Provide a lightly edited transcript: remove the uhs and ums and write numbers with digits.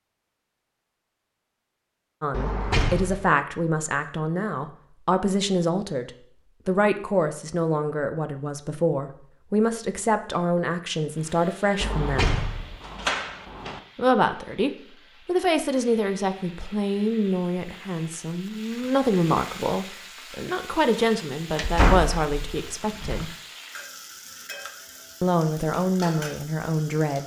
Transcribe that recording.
It is a fact we must act on now. Our position is altered. The right course is no longer what it was before. We must accept our own actions and start afresh from them. About 30. With a face that is neither exactly plain nor yet handsome. Nothing remarkable. Not quite a gentleman, but that was hardly to be expected. Alone with her own memory and her own dread,